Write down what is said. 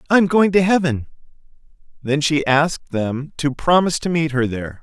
I'm going to heaven." Then she asked them to promise to meet her there.